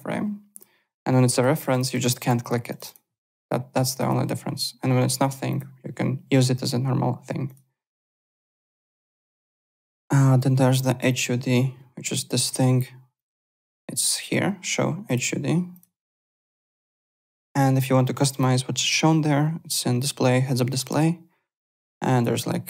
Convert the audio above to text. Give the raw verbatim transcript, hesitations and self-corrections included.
frame. And when it's a reference, you just can't click it. That, that's the only difference. And when it's nothing, you can use it as a normal thing. Uh, then there's the H U D, which is this thing. It's here, show H U D. And if you want to customize what's shown there, it's in display, heads up display. And there's like